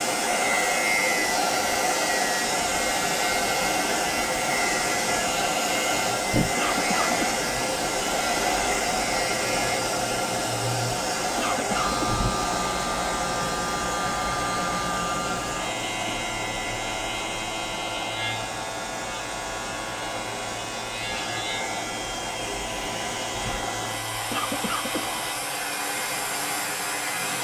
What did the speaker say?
(no speech)